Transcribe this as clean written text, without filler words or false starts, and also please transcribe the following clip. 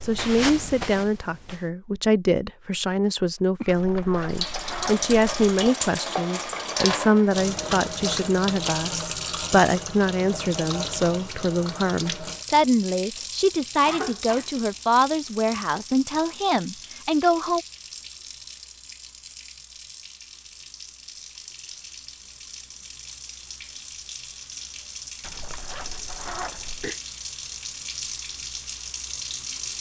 So she made me sit down and talk to her, which I did, for shyness was no failing of mine, and she asked me many questions, and some that I thought she should not have asked, but I could not answer them, so 'twere little harm. Suddenly she decided to go to her father's warehouse and tell him, and go home.